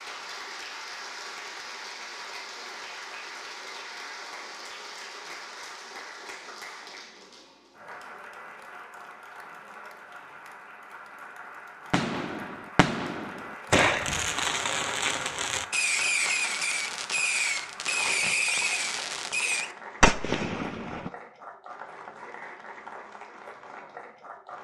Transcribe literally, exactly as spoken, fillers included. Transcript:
(no speech)